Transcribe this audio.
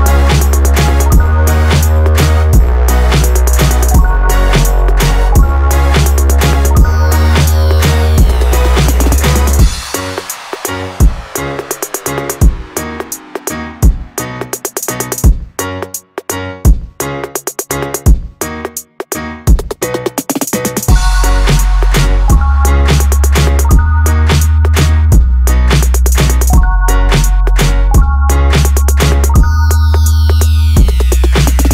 (no speech)